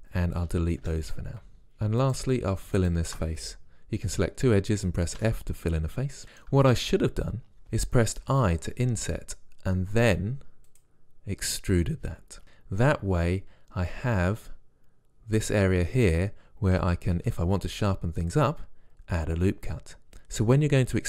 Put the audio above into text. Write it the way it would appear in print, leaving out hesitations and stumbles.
and I'll delete those for now. And lastly, I'll fill in this face. You can select two edges and press F to fill in a face. What I should have done is pressed I to inset and then extruded that. That way I have this area here where I can, if I want to sharpen things up, add a loop cut. So when you're going to